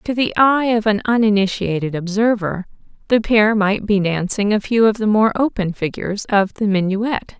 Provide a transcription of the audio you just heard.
To the eye of an uninitiated observer, the pair might be dancing a few of the more open figures of the minuet.